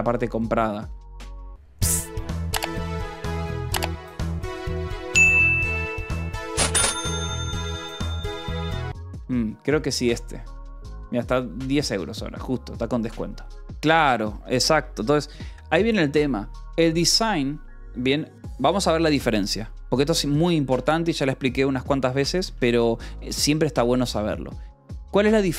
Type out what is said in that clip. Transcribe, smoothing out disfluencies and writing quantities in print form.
parte comprada. Psst. Creo que sí este. Mira, está 10 euros ahora, justo, está con descuento. Claro, exacto. Entonces, ahí viene el tema. El design, bien, vamos a ver la diferencia. Porque esto es muy importante y ya lo expliqué unas cuantas veces, pero siempre está bueno saberlo. ¿Cuál es la diferencia?